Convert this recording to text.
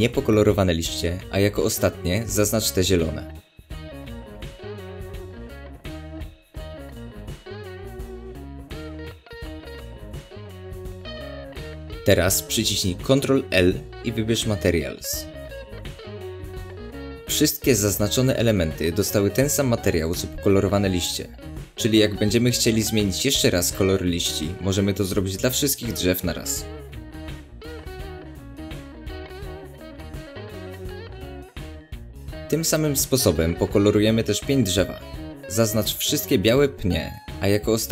Niepokolorowane liście, a jako ostatnie zaznacz te zielone. Teraz przyciśnij Ctrl L i wybierz Materials. Wszystkie zaznaczone elementy dostały ten sam materiał co pokolorowane liście. Czyli jak będziemy chcieli zmienić jeszcze raz kolor liści, możemy to zrobić dla wszystkich drzew naraz. Tym samym sposobem pokolorujemy też pień drzewa. Zaznacz wszystkie białe pnie, a jako ostatnie